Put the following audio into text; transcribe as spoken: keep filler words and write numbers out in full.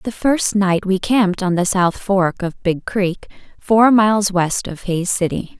The first night we camped on the South Fork of Big Creek, four miles west of Hays City.